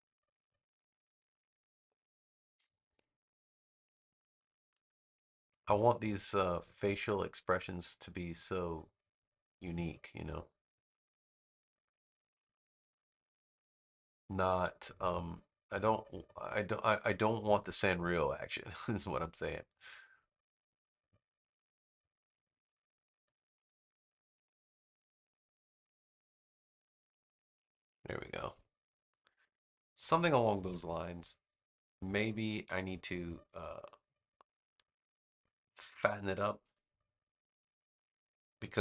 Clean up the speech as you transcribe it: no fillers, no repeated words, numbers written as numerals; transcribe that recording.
I want these facial expressions to be so unique, you know, not I don't want the Sanrio action is what I'm saying. There we go. Something along those lines. Maybe I need to fatten it up.